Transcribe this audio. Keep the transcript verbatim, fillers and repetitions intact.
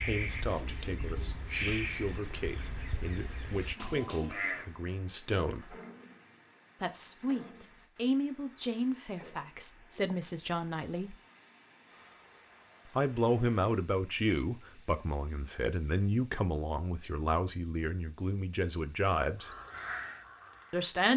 Hayne stopped to take out a smooth silver case in which twinkled a green stone. "That sweet, amiable Jane Fairfax," said Missus John Knightley. "I blow him out about you," Buck Mulligan said, "and then you come along with your lousy leer and your gloomy Jesuit jibes." "Understand